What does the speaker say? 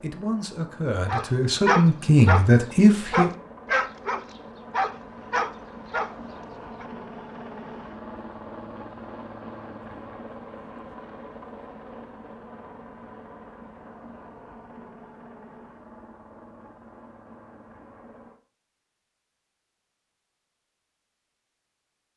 It once occurred to a certain king that if he...